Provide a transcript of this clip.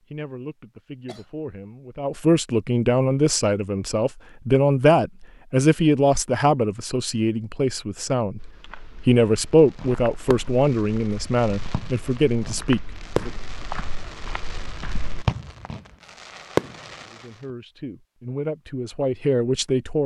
He never looked at the figure before him without first looking down on this side of himself, then on that, as if he had lost the habit of associating place with sound. He never spoke without first wandering in this manner and forgetting to speak. Hers too, and went up to his white hair, which they tore